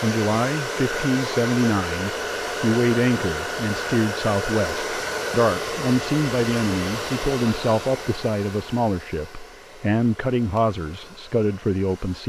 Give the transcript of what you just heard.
In July 1579, he weighed anchor and steered southwest. Dark, unseen by the enemy, he pulled himself up the side of a smaller ship, and, cutting hawsers, scudded for the open sea.